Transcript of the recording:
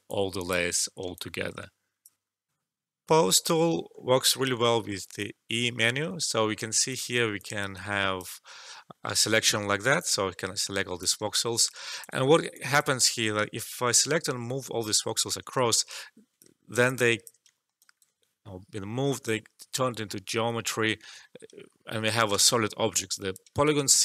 all the layers all together. Pose tool works really well with the E menu. So we can see here we can have a selection like that. So we can select all these voxels. And what happens here, like if I select and move all these voxels across, then they moved, they turned into geometry, and we have a solid object. The polygons